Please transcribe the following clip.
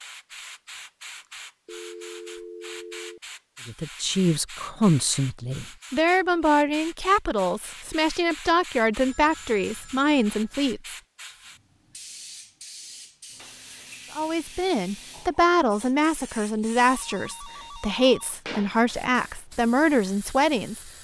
It achieves constantly. They're bombarding capitals, smashing up dockyards and factories, mines and fleets. It's always been the battles and massacres and disasters, the hates and harsh acts, the murders and sweatings,